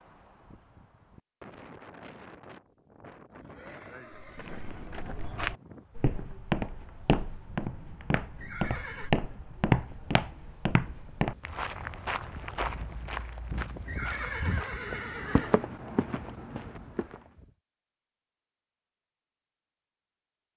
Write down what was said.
(no speech)